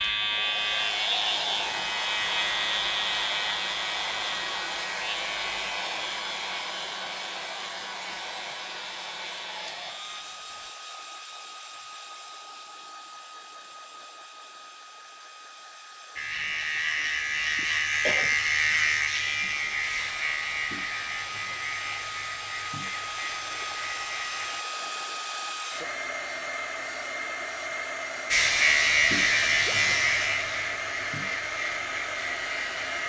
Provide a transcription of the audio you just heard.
(no speech)